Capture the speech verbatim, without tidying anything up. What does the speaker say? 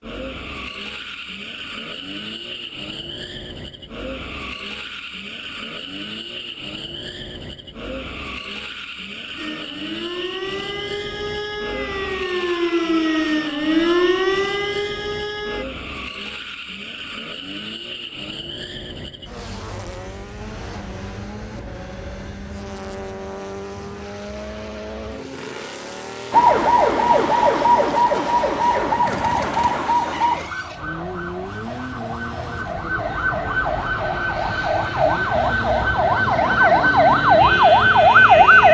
(no speech)